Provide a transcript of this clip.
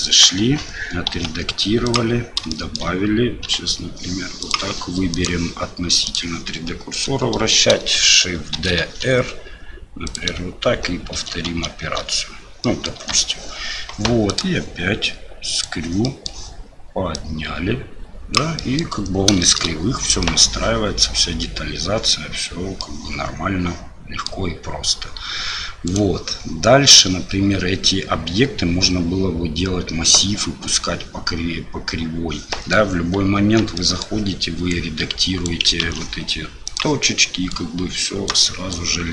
Зашли, отредактировали, добавили. Сейчас, например, вот так выберем относительно 3D курсора вращать, Shift-D-R, например, вот так, и повторим операцию. Ну, допустим. Вот, и опять скрю подняли, да, и как бы он из кривых, все настраивается, вся детализация, все как бы нормально, легко и просто. Вот. Дальше, например, эти объекты можно было бы делать массив и пускать по кривой. Да, в любой момент вы заходите, вы редактируете вот эти точечки, и как бы все сразу же